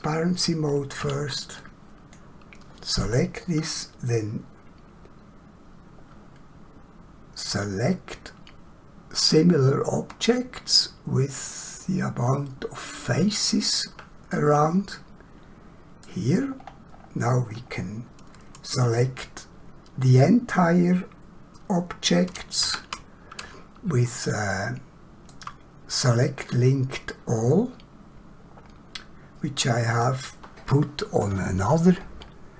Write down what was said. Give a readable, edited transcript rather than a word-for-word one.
transparency mode first, select this, then select similar objects with the amount of faces around here. Now we can select the entire objects with select linked all, which I have put on another